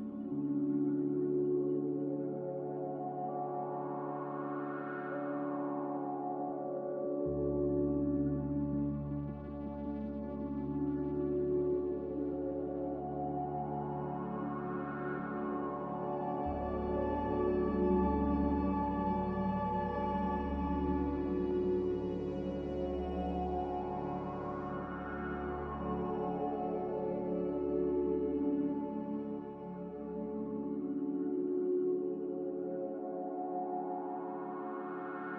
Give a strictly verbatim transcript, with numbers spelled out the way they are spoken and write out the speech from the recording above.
(no speech)